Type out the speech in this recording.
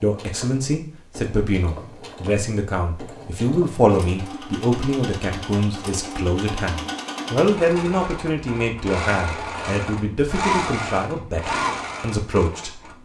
Your Excellency, said Peppino, addressing the Count, if you will follow me, the opening of the catacombs is close at hand. Well, there is an opportunity made to your hand, and it will be difficult to contrive a better. Hans approached.